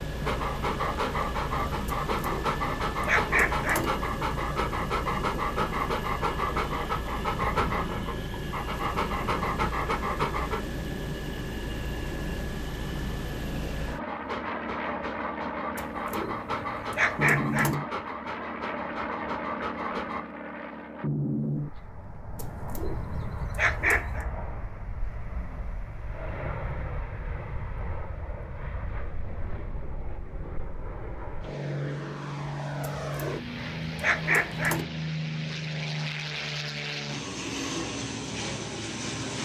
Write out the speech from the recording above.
(no speech)